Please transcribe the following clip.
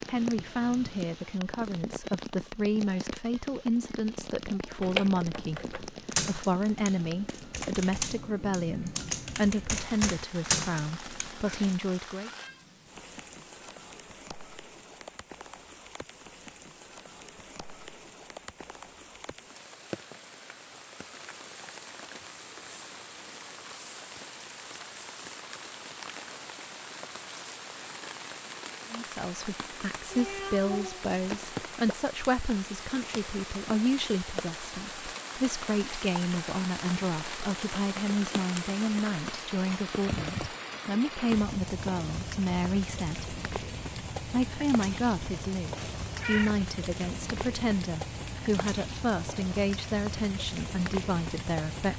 Henry found here the concurrence of the three most fatal incidents that can befall a monarchy: a foreign enemy, a domestic rebellion, and a pretender to his crown. But he enjoyed great themselves with axes, bills, bows, and such weapons as country people are usually possessed of. This great game of honour and ruff occupied Henry's mind day and night during the fortnight. When we came up with the girls, Mary said, "I fear my girth is loose, united against a pretender who had at first engaged their attention and divided their affections."